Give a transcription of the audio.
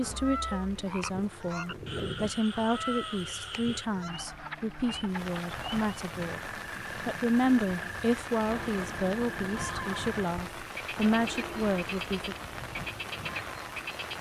is to return to his own form. Let him bow to the east 3 times, repeating the word Matador. But remember, if while he is bird or beast he should laugh, the magic word would be